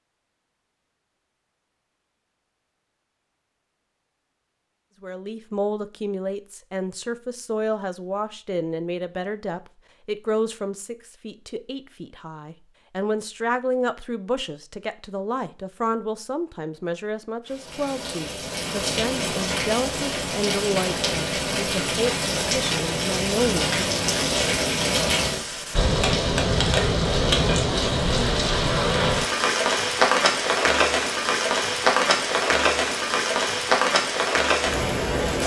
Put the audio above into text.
Where leaf mold accumulates and surface soil has washed in and made a better depth, it grows from 6 feet to 8 feet high. And when straggling up through bushes to get to the light, a frond will sometimes measure as much as 12 feet. The scent is delicate and delightful, with a faint suspicion of magnolia.